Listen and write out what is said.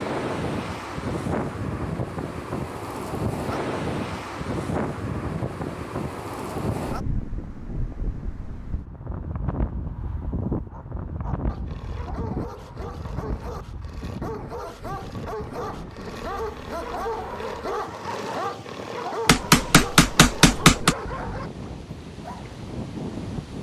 (no speech)